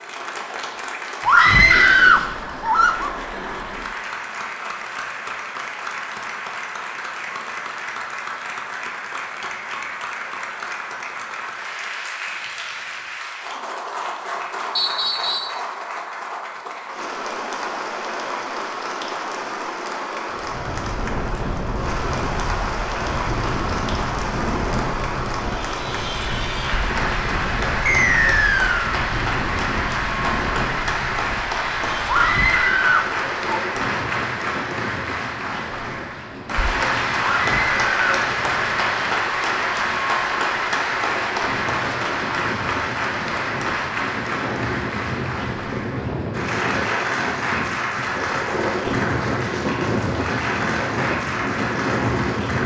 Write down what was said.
(no speech)